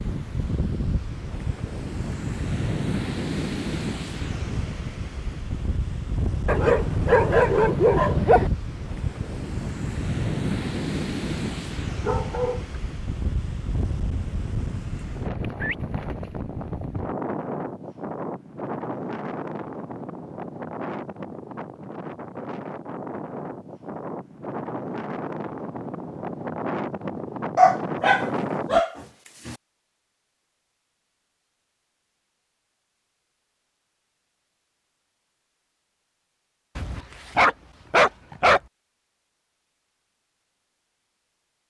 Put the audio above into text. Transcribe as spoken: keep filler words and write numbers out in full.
(no speech)